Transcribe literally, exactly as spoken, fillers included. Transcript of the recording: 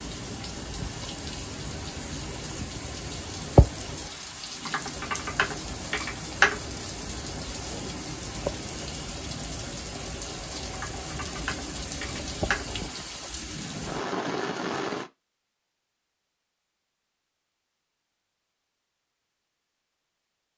(no speech)